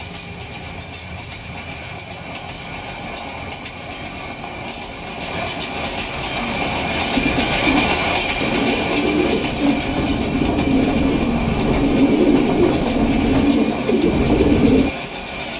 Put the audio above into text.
(no speech)